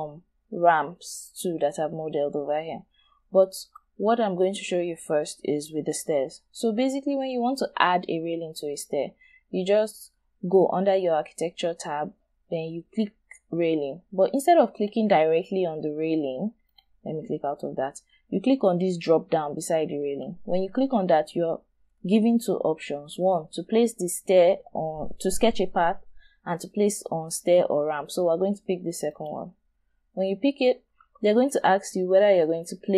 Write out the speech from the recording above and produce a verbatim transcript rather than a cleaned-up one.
um, ramps too that I've modeled over here. But what I'm going to show you first is with the stairs. So basically, when you want to add a railing to a stair, you just go under your architecture tab, then you click railing. But instead of clicking directly on the railing, let me click out of that, you click on this drop down beside the railing. When you click on that, you're given two options. One, to place the stair on, to sketch a path, and to place on stair or ramp. So we're going to pick the second one. When you pick it, they're going to ask you whether you're going to place